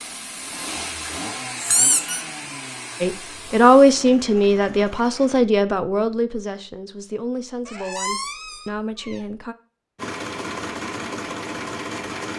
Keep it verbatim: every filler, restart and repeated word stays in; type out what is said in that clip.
It always seemed to me that the apostles' idea about worldly possessions was the only sensible one. Geometry and